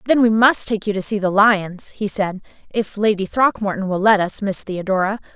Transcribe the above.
"Then we must take you to see the lions," he said, "if Lady Throckmorton will let us, Miss Theodora.